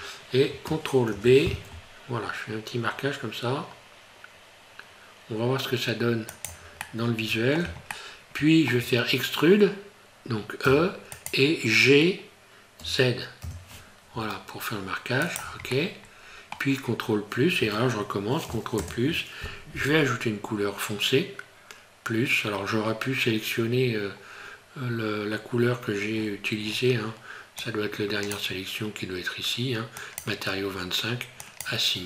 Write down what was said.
Et CTRL B, voilà, je fais un petit marquage comme ça. On va voir ce que ça donne dans le visuel. Puis je vais faire extrude, donc E et G, Z. Voilà, pour faire le marquage, ok. Puis CTRL plus, et là je recommence, CTRL plus. Je vais ajouter une couleur foncée, plus. Alors j'aurais pu sélectionner la couleur que j'ai utilisée, hein. Ça doit être la dernière sélection qui doit être ici, hein. Matériau 25, assigné.